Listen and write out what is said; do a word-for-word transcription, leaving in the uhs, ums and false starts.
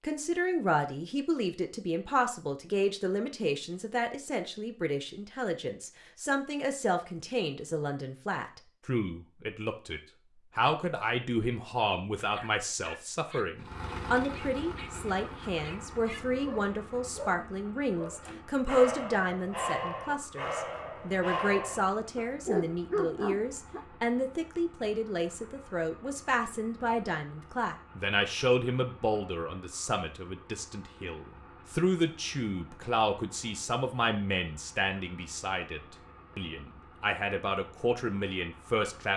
Considering Roddy, he believed it to be impossible to gauge the limitations of that essentially British intelligence, something as self-contained as a London flat. True, it looked it. How could I do him harm without myself suffering? On the pretty, slight hands were three wonderful, sparkling rings, composed of diamonds set in clusters. There were great solitaires in the neat little ears, and the thickly plaited lace at the throat was fastened by a diamond clasp. Then I showed him a boulder on the summit of a distant hill. Through the tube, Clow could see some of my men standing beside it. I had about a quarter million first-class